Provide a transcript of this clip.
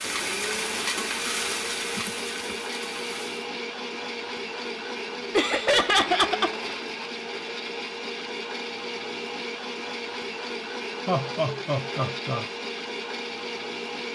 (no speech)